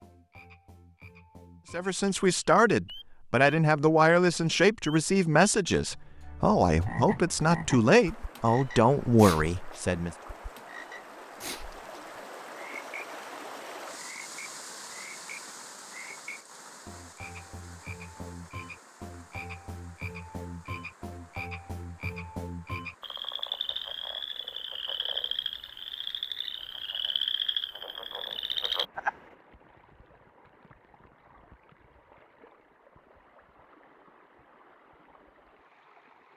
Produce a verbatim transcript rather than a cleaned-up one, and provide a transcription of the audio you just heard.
Ever since we started, but I didn't have the wireless in shape to receive messages. Oh, I hope it's not too late. Oh, don't worry, said Miss